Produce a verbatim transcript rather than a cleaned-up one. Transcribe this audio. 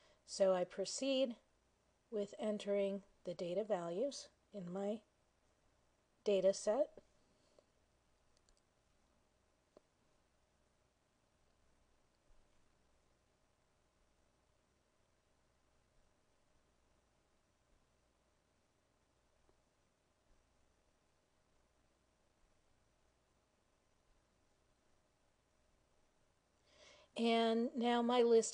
So I proceed with entering the data values in my data set. And now my list